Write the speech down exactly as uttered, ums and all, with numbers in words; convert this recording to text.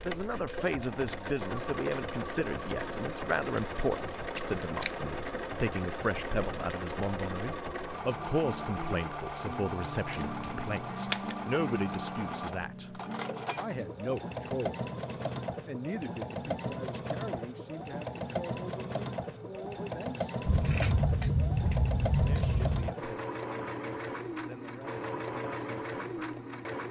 "There's another phase of this business that we haven't considered yet, and it's rather important," said Demosthenes, taking a fresh pebble out of his bonbonnerie. "Of course complaint books are for the reception of complaints. Nobody disputes that." I had no control over them, and neither did the people I was carrying seem to have control over me or over them. There should be a bit of time, and then the rest of us can have some comfort.